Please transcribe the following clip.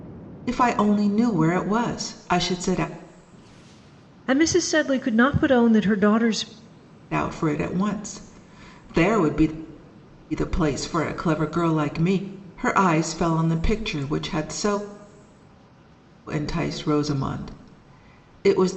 If I only knew where it was, I should set out. And Mrs. Sedley could not but own that her daughters out for it at once. There would be the place for a clever girl like me. Her eyes fell on the picture which had so enticed Rosamond. It was